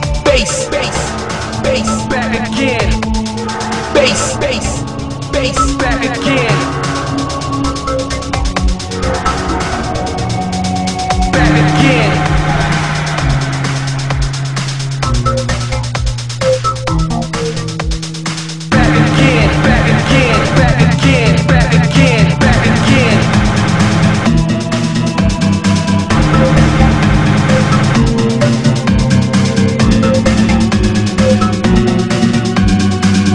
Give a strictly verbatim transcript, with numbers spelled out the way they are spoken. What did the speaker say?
Bass, bass, bass, back again. Bass, bass, bass, back again. Back again. Back again, back again, back again, back again, back again.